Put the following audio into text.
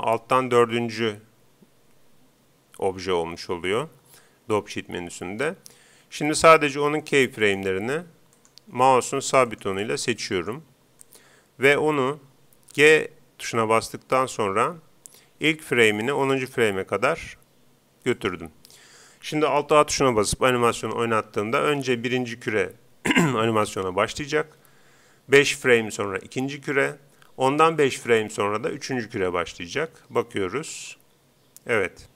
alttan 4. obje olmuş oluyor Dope Sheet menüsünde. Şimdi sadece onun keyframe'lerini mouse'un sağ butonuyla seçiyorum. Ve onu G tuşuna bastıktan sonra ilk frame'ini 10. frame'e kadar götürdüm. Şimdi Alt A tuşuna basıp animasyonu oynattığımda önce 1. küre animasyona başlayacak. 5 frame sonra 2. küre. Ondan 5 frame sonra da 3. küre başlayacak. Bakıyoruz. Evet.